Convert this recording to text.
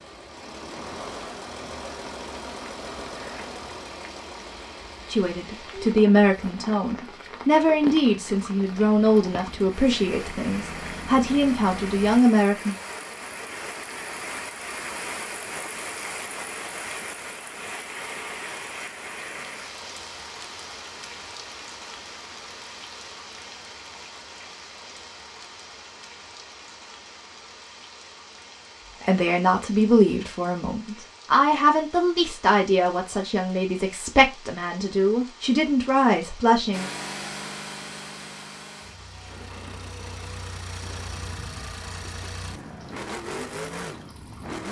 Habituated to the American tone. Never indeed, since he had grown old enough to appreciate things, had he encountered a young American and they are not to be believed for a moment. I haven't the least idea what such young ladies expect a man to do. She didn't rise, blushing.